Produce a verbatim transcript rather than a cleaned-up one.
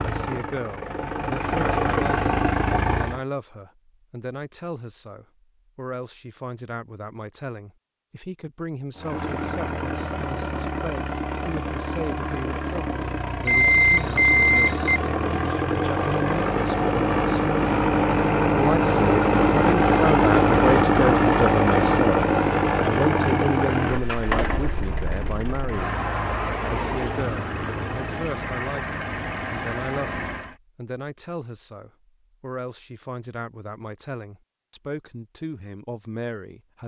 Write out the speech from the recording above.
I see a girl, and at first I like her, and then I love her, and then I tell her so, or else she finds it out without my telling. If he could bring himself to accept this as his fate, he would be saved a deal of trouble. There was just an out in the north of the village, and Jack and the Negress were both smoking. All I say is that having found out the way to go to the devil myself, I won't take any young woman I like with me there by marrying her. I see a girl, and at first I like her, and then I love her, and then I tell her so, or else she finds it out without my telling. Spoken to him of Mary had